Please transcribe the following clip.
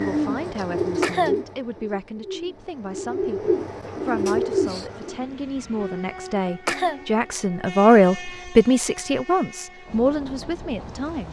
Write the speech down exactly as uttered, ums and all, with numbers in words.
We'll find, however, Miss Vincent, it would be reckoned a cheap thing by some people, for I might have sold it for ten guineas more the next day. Jackson, of Oriel, bid me sixty at once. Morland was with me at the time.